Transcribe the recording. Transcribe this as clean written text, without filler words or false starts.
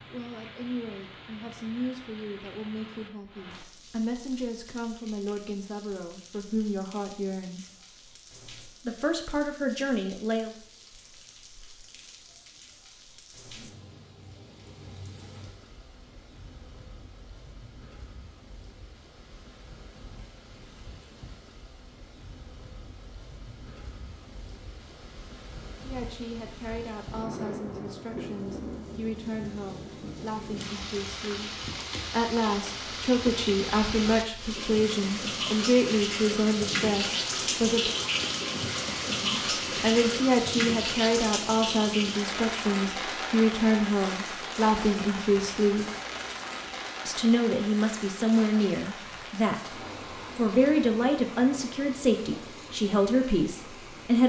Well, at any rate, I have some news for you that will make you happy. A messenger has come from my Lord Gensaburo, for whom your heart yearns. The first part of her journey lay... She had carried out Alsazen's instructions. He returned home, laughing into his sleep. At last, Chokichi, after much persuasion, and greatly to his own distress, and when Kiachi had carried out Alsazen's instructions, he returned home, laughing into his sleep. To know that he must be somewhere near, that, for very delight of unsecured safety, she held her peace,